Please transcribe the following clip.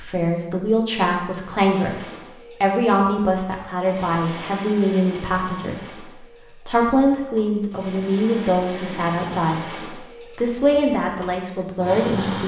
fares, the wheel track was clangorous. Every omnibus that clattered by was heavily laden with passengers. Tarpaulins gleamed over the knees of those who sat outside. This way and that the lights were blurred into